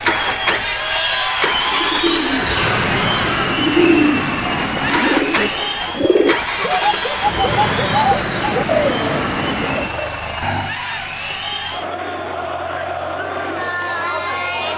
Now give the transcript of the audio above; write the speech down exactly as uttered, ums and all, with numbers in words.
(no speech)